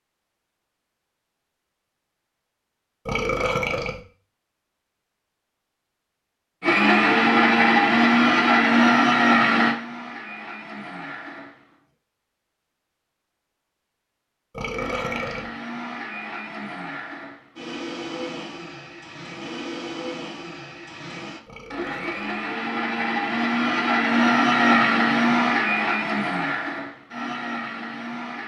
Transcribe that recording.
(no speech)